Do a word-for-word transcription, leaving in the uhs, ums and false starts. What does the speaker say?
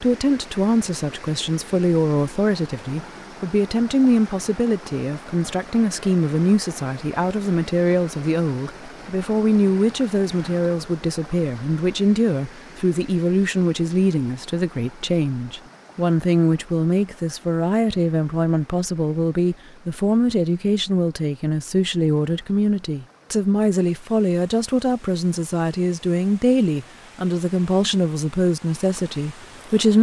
To attempt to answer such questions fully or authoritatively would be attempting the impossibility of constructing a scheme of a new society out of the materials of the old before we knew which of those materials would disappear and which endure through the evolution which is leading us to the great change. One thing which will make this variety of employment possible will be the form that education will take in a socially ordered community. Acts of miserly folly are just what our present society is doing daily under the compulsion of a supposed necessity, which is